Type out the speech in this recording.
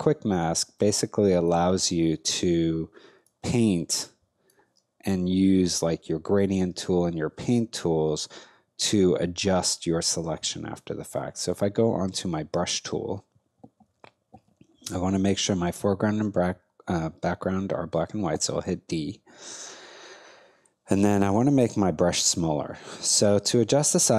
quick mask basically allows you to paint and use like your gradient tool and your paint tools to adjust your selection after the fact. So if I go onto my brush tool, I want to make sure my foreground and background are black and white, so I'll hit D. And then I want to make my brush smaller. So to adjust the size